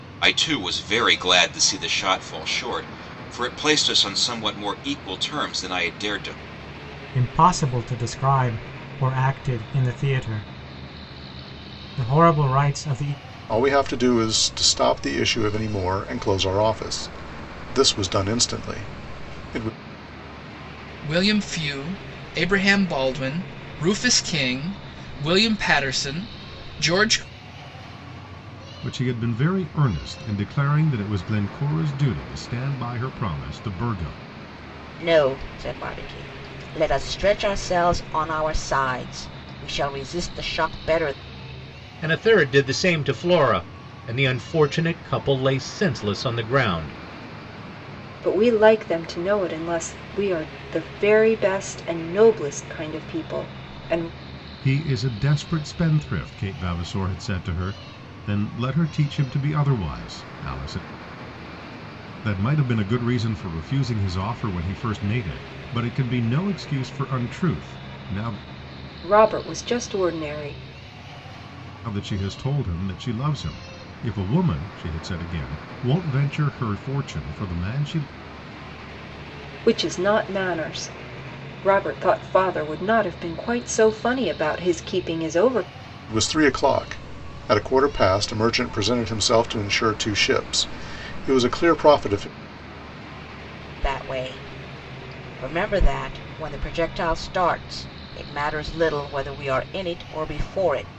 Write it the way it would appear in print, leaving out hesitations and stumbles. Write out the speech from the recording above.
I too was very glad to see the shot fall short, for it placed us on somewhat more equal terms than I had dared to. Impossible to describe or acted in the theater. The horrible rites of the... All we have to do is to stop the issue of any more and close our office. This was done instantly. It would... William Few, Abraham Baldwin, Rufus King, William Patterson, George... But she had been very earnest in declaring that it was Glencora's duty to stand by her promise to Burgo. No, said Barbicane. Let us stretch ourselves on our sides. We shall resist the shock better. And a third did the same to Flora, and the unfortunate couple lay senseless on the ground. But we like them to know it unless we are the very best and noblest kind of people, and... He is a desperate spendthrift, Kate Vavasor had said to her. Then let her teach him to be otherwise, Alice had. That might have been a good reason for refusing his offer when he first made it, but it can be no excuse for untruth, now... Robert was just ordinary. Now that she has told him that she loves him. If a woman, she had said again, won't venture her fortune for the man she... Which is not manners. Robert thought Father would not have been quite so funny about his keeping his over... It was 3 o'clock. At a 1:15, a merchant presented himself to insure 2 ships. It was a clear profit if... That way. Remember that, when the projectile starts, it matters little whether we are in it or before it.